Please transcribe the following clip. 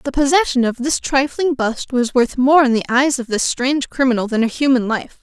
The possession of this trifling bust was worth more in the eyes of this strange criminal than a human life.